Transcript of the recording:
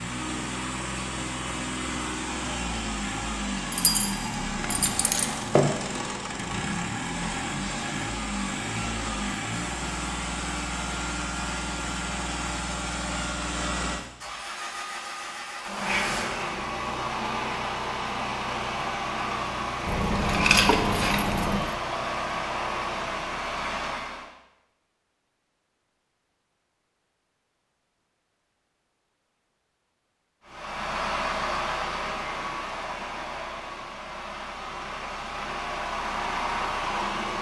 (no speech)